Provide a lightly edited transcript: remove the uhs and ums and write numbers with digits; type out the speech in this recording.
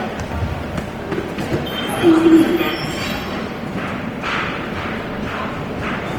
(no speech)